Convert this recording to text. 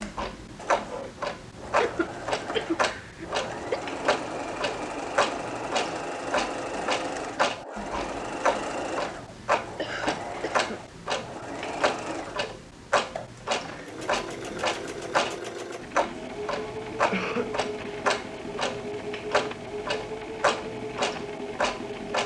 (no speech)